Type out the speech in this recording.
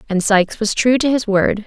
And Sykes was true to his word.